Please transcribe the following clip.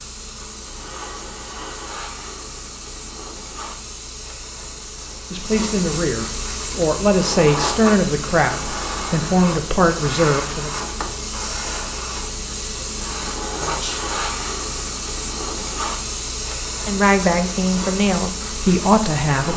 was placed in the rear, or let us say stern of the craft, and formed a part reserved for the and rag bag hanging from nails. He ought to have a